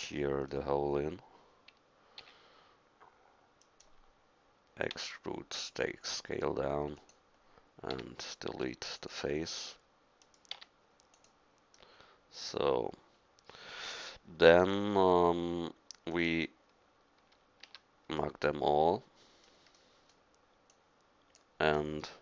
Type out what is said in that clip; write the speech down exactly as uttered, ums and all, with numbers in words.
shear the hole in. Extrude stake scale down and delete the face. So then um, we mark them all and